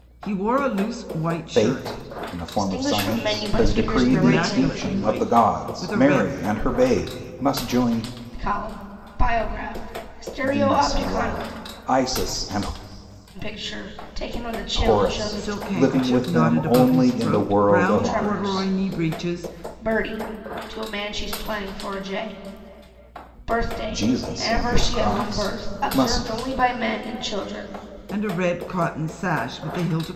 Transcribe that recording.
He wore a loose white shirt. Fate, in the form of science, has decreed the extinction of the gods. Mary and her babe must join biograph, stereoopticon, Isis and picture taken on the chill living with them only in the world of corduroy knee breeches. Birdie, to a man she's planning for a J. Birthday, Jesus, anniversary of her birth, observed only by men and children. And a red cotton sash with the hilt